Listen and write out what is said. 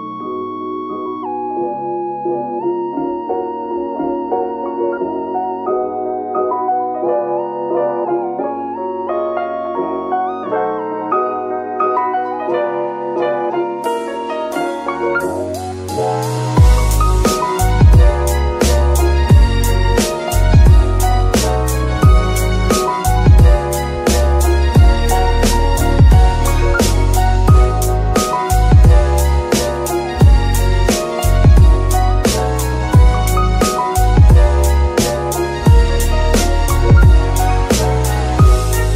(no speech)